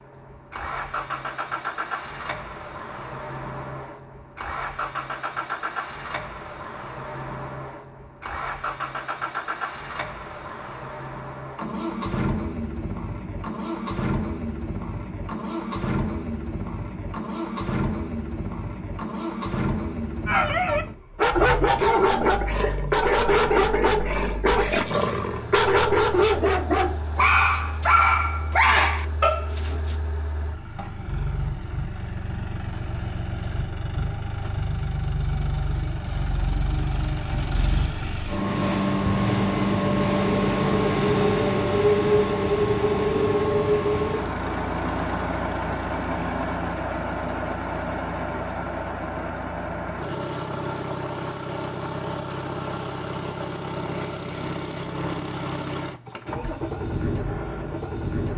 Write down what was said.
(no speech)